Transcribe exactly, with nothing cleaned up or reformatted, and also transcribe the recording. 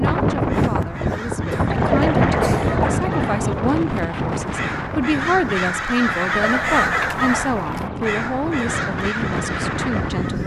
knowledge of her father, Elizabeth, and kind intuition that the sacrifice of one pair of horses would be hardly less painful than of both, and so on, through the whole list of Lady Russell's two gentlemen.